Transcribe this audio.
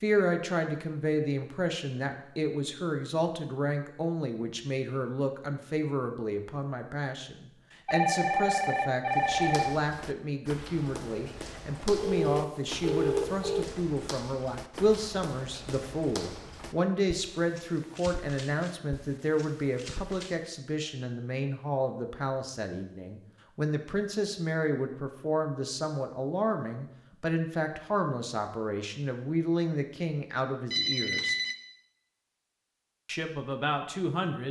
Fear I tried to convey the impression that it was her exalted rank only which made her look unfavorably upon my passion, and suppressed the fact that she had laughed at me good-humoredly and put me off as she would have thrust a poodle from her lap. Will Sommers, the fool, one day spread through court an announcement that there would be a public exhibition in the main hall of the palace that evening, when the Princess Mary would perform the somewhat alarming, but in fact harmless operation of wheedling the king out of his ears. Ship of about 200